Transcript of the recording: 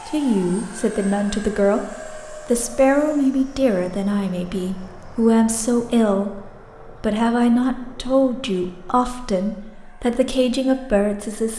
"To you," said the nun to the girl, "the sparrow may be dearer than I may be, who am so ill. But have I not told you often that the caging of birds is a